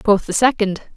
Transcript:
both the second